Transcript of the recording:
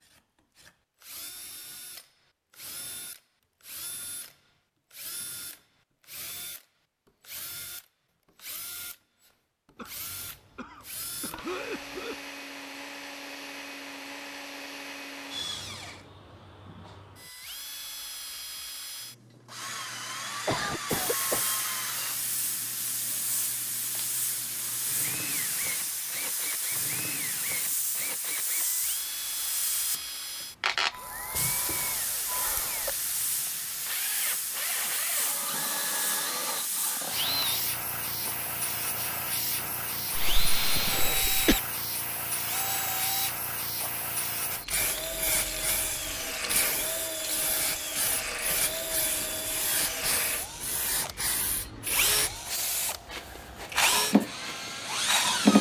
(no speech)